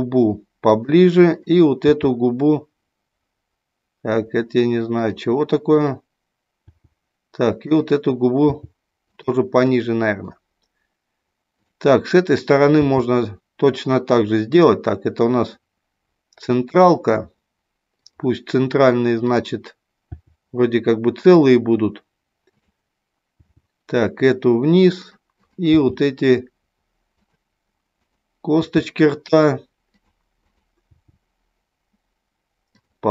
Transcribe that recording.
губу поближе и вот эту губу. Так, это я не знаю, чего такое. Так, и вот эту губу тоже пониже, наверное. Так, с этой стороны можно точно так же сделать. Так, это у нас централка. Пусть центральные, значит, вроде как бы целые будут. Так, эту вниз. И вот эти косточки рта